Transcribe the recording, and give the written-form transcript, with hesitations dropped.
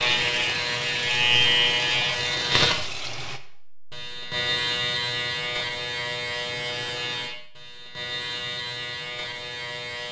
(no speech)